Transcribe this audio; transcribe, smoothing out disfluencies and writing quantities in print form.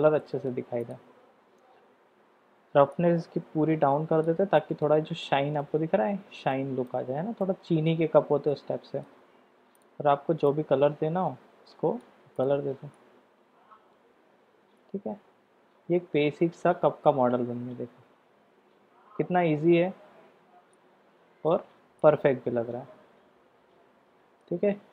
Colour अच्छे से दिखाई दे। रफनेस की पूरी डाउन कर देते ताकि थोड़ा जो शाइन आपको दिख रहा है शाइन लुक आ जाए ना, थोड़ा चीनी के कप होते उस टाइप से। और आपको जो भी कलर देना हो उसको कलर दे दो, ठीक है। ये एक बेसिक सा कप का मॉडल बन गया, देखो कितना इजी है और परफेक्ट भी लग रहा है, ठीक है।